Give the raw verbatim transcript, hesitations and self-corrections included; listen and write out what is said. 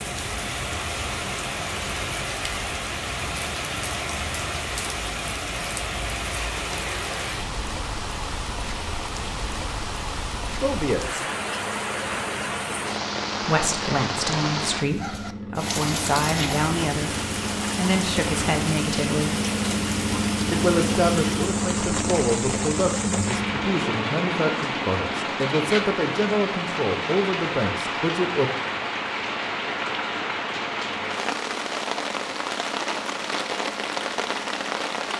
Phobias. West glanced along the street, up one side and down the other, and then shook his head negatively. It will establish workman control over the production and distribution of manufactured products. It will set up a general control over the banks, which it will...